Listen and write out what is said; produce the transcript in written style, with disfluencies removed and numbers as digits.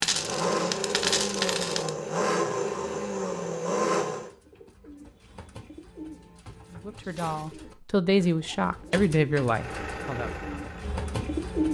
Whipped her doll till Daisy was shocked. Every day of your life.